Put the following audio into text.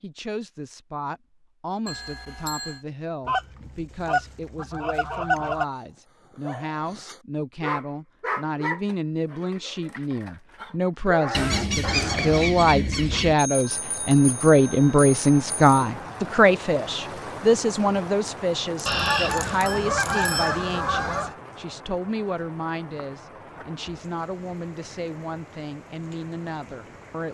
He chose this spot almost at the top of the hill because it was away from all eyes. No house, no cattle, not even a nibbling sheep near. No presence but the still lights and shadows and the great embracing sky. The crayfish. This is one of those fishes that were highly esteemed by the ancients. She's told me what her mind is, and she's not a woman to say one thing and mean another.